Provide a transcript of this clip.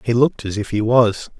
He looked as if he was.